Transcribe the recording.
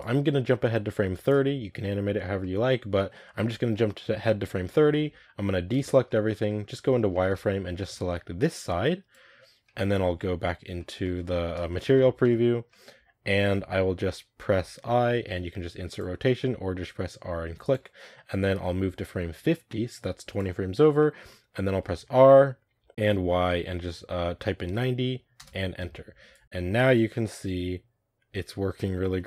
I'm going to jump ahead to frame 30. You can animate it however you like, but I'm just going to jump ahead to frame 30. I'm going to deselect everything, just go into wireframe and just select this side. And then I'll go back into the material preview, and I will just press I, and you can just insert rotation or just press R and click. And then I'll move to frame 50, so that's 20 frames over. And then I'll press R and Y and just type in 90 and enter. And now you can see it's working really